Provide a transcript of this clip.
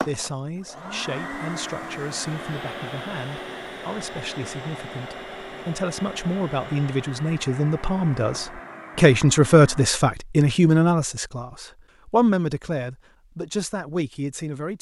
Their size, shape and structure as seen from the back of the hand are especially significant and tell us much more about the individual's nature than the palm does. Occasions refer to this fact in a human analysis class. One member declared that just that week he had seen a very